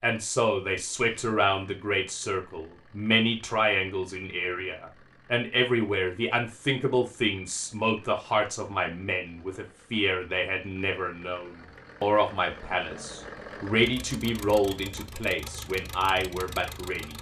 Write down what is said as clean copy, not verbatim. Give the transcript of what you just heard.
And so they swept around the great circle, many triangles in area, and everywhere the unthinkable thing smote the hearts of my men with a fear they had never known, or of my palace, ready to be rolled into place when I were but ready.